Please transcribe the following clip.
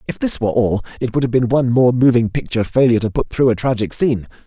If this were all, it would have been one more moving picture failure to put through a tragic scene.